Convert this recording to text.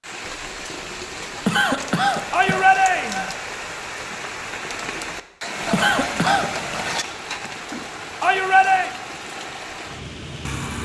Are you ready? Are you ready?